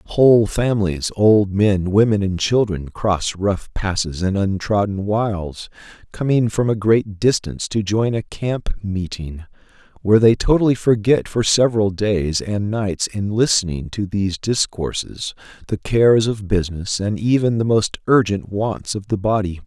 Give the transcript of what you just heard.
Whole families, old men, women, and children, cross rough passes and untrodden wilds, coming from a great distance to join a camp meeting, where they totally forget for several days and nights in listening to these discourses the cares of business and even the most urgent wants of the body.